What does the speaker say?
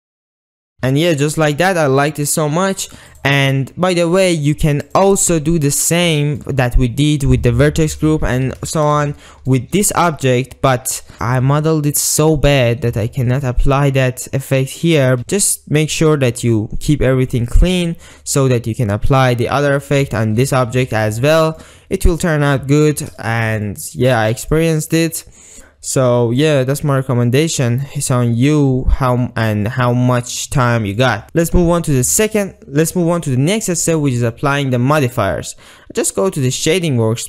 And yeah, just like that, I liked it so much. And by the way, you can also do the same that we did with the vertex group and so on with this object, but I modeled it so bad that I cannot apply that effect here. Just make sure that you keep everything clean so that you can apply the other effect on this object as well. It will turn out good, and yeah, I experienced it. So yeah, that's my recommendation. It's on you how much time you got. Let's move on to the next step, which is applying the modifiers. Just go to the shading works